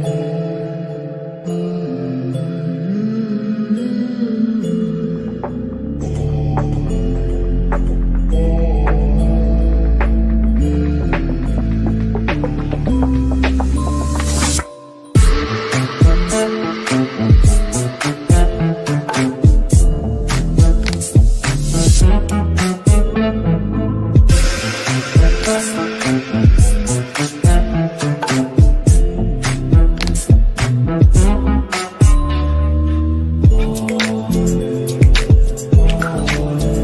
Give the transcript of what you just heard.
(no speech)